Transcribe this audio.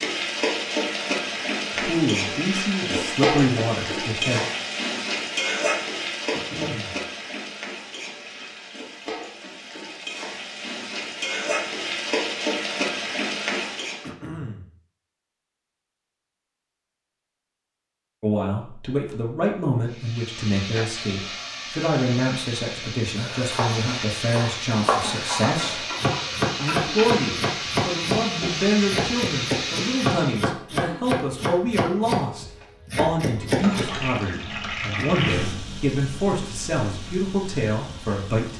Ooh, beachy, slippery water. Okay. For a while, to wait for the right moment in which to make their escape. Should I renounce this expedition just when we have the fairest chance of success? I implore you, for the one who bear your children, the little bunnies, to help us while we are lost. Fallen into deepest poverty, and one day he had been forced to sell his beautiful tail for a bite to